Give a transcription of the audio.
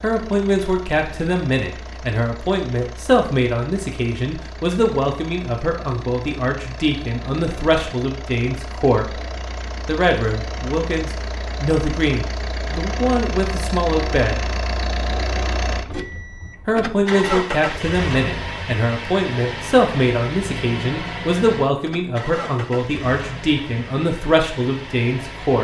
Her appointments were kept to the minute, and her appointment, self-made on this occasion, was the welcoming of her uncle the Archdeacon on the threshold of Dane's court. The Red Room, Wilkins, no, the Green, the one with the small oak bed. Her appointments were kept to the minute, and her appointment, self-made on this occasion, was the welcoming of her uncle the Archdeacon on the threshold of Dane's court.